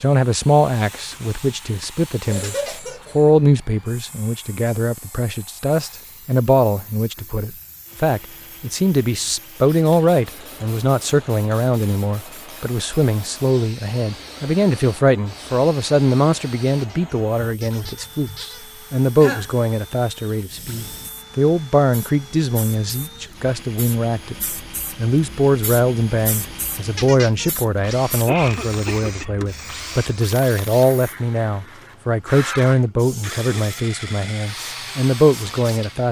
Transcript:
John had a small axe with which to split the timber, 4 old newspapers in which to gather up the precious dust, and a bottle in which to put it. In fact, it seemed to be spouting all right, and was not circling around anymore, but was swimming slowly ahead. I began to feel frightened, for all of a sudden the monster began to beat the water again with its flukes, and the boat was going at a faster rate of speed. The old barn creaked dismally as each gust of wind racked it, and loose boards rattled and banged. As a boy on shipboard, I had often longed for a little whale to play with, but the desire had all left me now, for I crouched down in the boat and covered my face with my hands, and the boat was going at a fast